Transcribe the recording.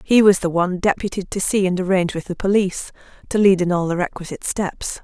He was the one deputed to see and arrange with the police, to lead in all the requisite steps.